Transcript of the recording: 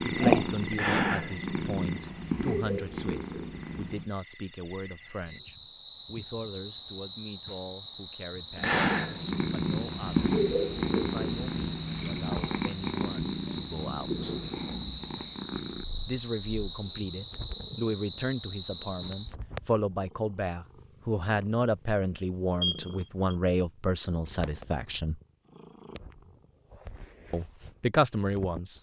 Placed on duty at this point 200 Swiss, who did not speak a word of French, with orders to admit all who carried packets, but no others, and by no means to allow anyone to go out. This review completed, Louis returned to his apartments, followed by Colbert, who had not apparently warmed with one ray of personal satisfaction. The customary ones,